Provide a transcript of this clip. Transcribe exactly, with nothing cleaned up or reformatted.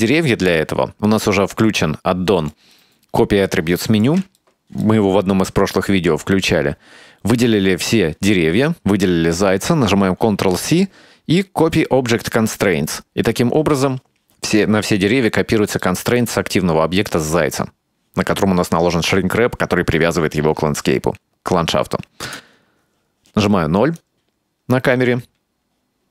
деревья для этого. У нас уже включен аддон Copy Attributes меню. Мы его в одном из прошлых видео включали. Выделили все деревья, выделили зайца, нажимаем контрол си и Copy Object Constraints. И таким образом все, на все деревья копируется constraint с активного объекта с зайцем, на котором у нас наложен shrink wrap, который привязывает его к ландскейпу, к ландшафту. Нажимаю ноль на камере.